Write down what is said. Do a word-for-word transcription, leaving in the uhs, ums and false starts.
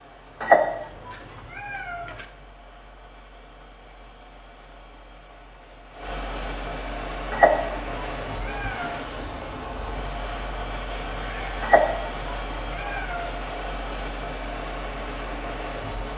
(no speech)